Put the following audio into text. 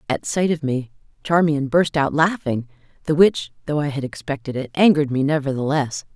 At sight of me, Charmian burst out laughing. The which, though I had expected it, angered me nevertheless.